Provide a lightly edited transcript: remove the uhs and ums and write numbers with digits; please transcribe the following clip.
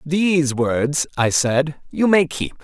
"These words," I said, "you may keep.